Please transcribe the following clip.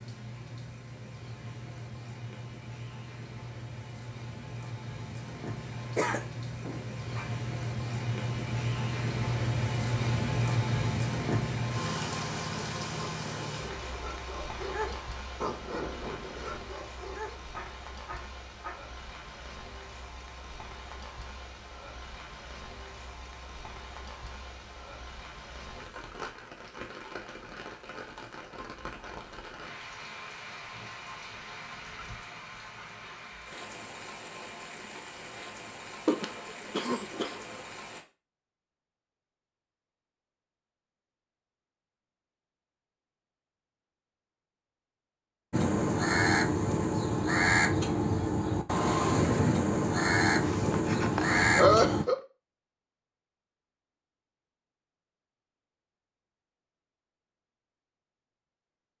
(no speech)